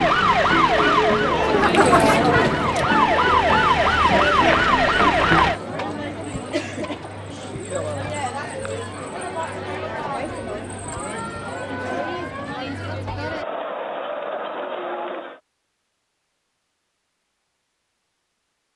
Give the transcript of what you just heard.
(no speech)